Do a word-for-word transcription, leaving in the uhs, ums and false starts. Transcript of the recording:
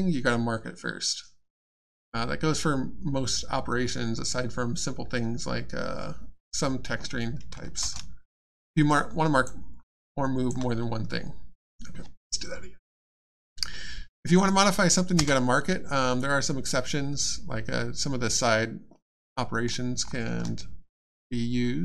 you got to mark it first. Uh, that goes for most operations aside from simple things like uh, some text string types. You mark, want to mark or move more than one thing. Okay, let's do that again. If you want to modify something, you got to mark it. Um, there are some exceptions, like uh, some of the side operations can be used.